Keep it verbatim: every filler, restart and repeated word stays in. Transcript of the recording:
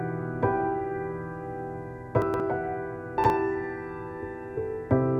(no speech)